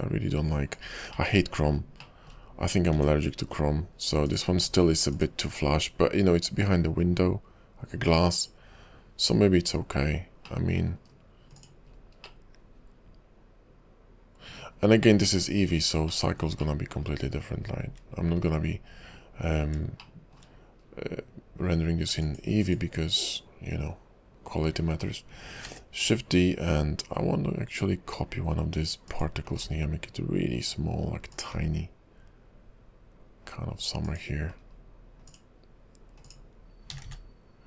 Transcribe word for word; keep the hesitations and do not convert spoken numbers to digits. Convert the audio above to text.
I really don't like. I hate Chrome. I think I'm allergic to Chrome. So this one still is a bit too flush, but you know, it's behind the window, like a glass. So maybe it's okay. I mean, and again, this is Eevee, so cycle's gonna be completely different, right? I'm not gonna be um, uh, rendering this in Eevee because, you know, quality matters. Shift D, and I want to actually copy one of these particles here, make it really small, like tiny, kind of somewhere here.